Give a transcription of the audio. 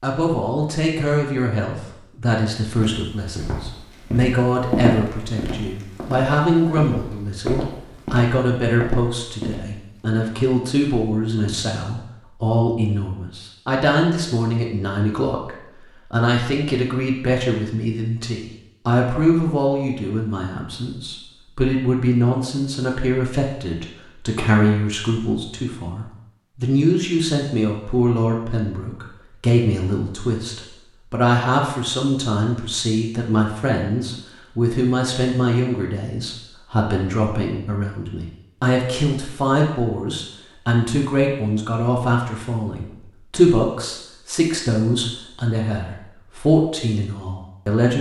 Above all, take care of your health. That is the first of blessings. May God ever protect you. By having grumbled a little, I got a better post today, and I've killed 2 boars in a sow, all enormous. I dined this morning at 9 o'clock, and I think it agreed better with me than tea. I approve of all you do in my absence, but it would be nonsense and appear affected to carry your scruples too far. The news you sent me of poor Lord Pembroke gave me a little twist, but I have for some time perceived that my friends, with whom I spent my younger days, have been dropping around me. I have killed 5 boars, and 2 great ones got off after falling. 2 bucks, 6 does, and a hare, 14 in all.